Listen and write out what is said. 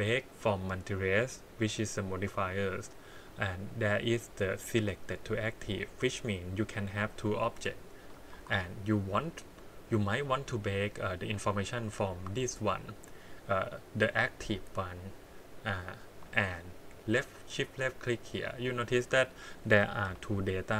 make from multi-race, which is the modifiers, and there is the selected to active, which means you can have two objects, and you might want to make the information from this one, the active one, and shift left click here. You notice that there are two data